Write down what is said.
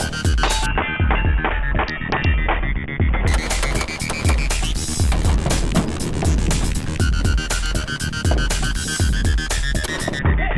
(no speech)